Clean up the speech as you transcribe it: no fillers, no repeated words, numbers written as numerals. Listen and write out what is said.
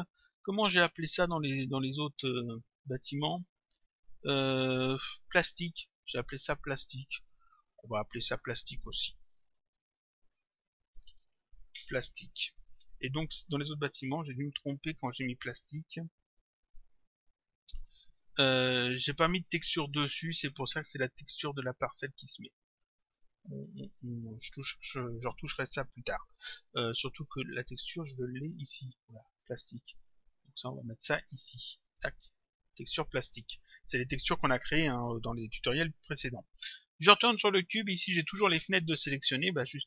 comment j'ai appelé ça dans les autres bâtiments, plastique, j'ai appelé ça plastique, on va appeler ça plastique aussi, plastique. Et donc dans les autres bâtiments j'ai dû me tromper quand j'ai mis plastique, j'ai pas mis de texture dessus, c'est pour ça que c'est la texture de la parcelle qui se met. Je retoucherai ça plus tard, surtout que la texture je l'ai ici, voilà, plastique. Donc ça on va mettre ça ici, tac, texture plastique. C'est les textures qu'on a créées hein, dans les tutoriels précédents. Je retourne sur le cube, ici j'ai toujours les fenêtres de sélectionner, bah juste